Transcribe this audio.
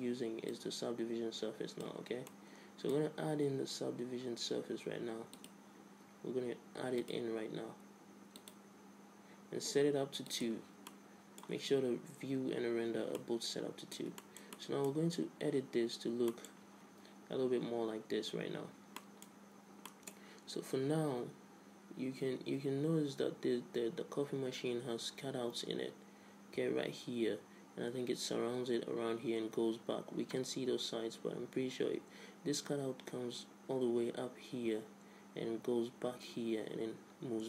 using is the subdivision surface now. Okay, so we're going to add in the subdivision surface right now. We're going to add it in right now and set it up to 2. Make sure the view and the render are both set up to 2. So now we're going to edit this to look a little bit more like this right now. So for now, you can notice that the coffee machine has cutouts in it. Okay, right here, and I think it surrounds it around here and goes back. We can see those sides, but I'm pretty sure this cutout comes all the way up here and goes back here and then moves